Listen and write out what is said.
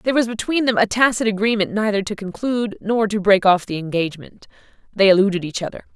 There was between them a tacit agreement neither to conclude nor to break off the engagement. They eluded each other.